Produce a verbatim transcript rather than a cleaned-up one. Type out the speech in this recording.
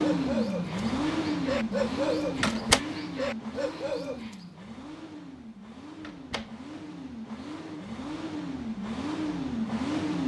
(no speech)